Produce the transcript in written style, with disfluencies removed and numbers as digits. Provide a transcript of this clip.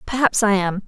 Perhaps I am.